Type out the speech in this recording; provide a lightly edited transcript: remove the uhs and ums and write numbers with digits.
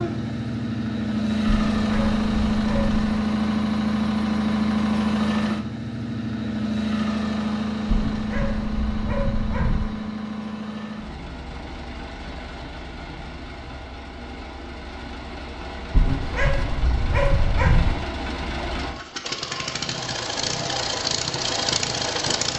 (no speech)